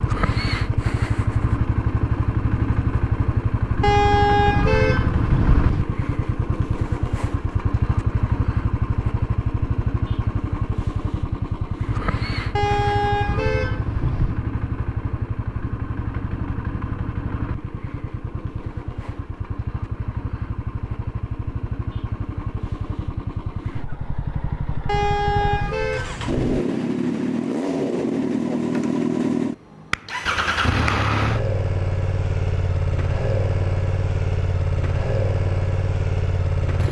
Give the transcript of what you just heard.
(no speech)